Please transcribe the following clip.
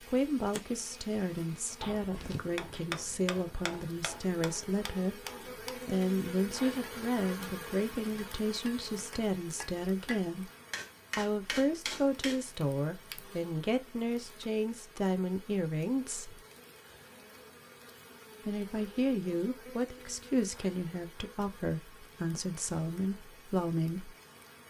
Queen Balkis stared and stared at the great king's seal upon the mysterious letter, and when she had read the great invitation she stared and stared again. "I will first go to the store and get Nurse Jane's diamond earrings. And if I hear you, what excuse can you have to offer?" answered Solomon, frowning.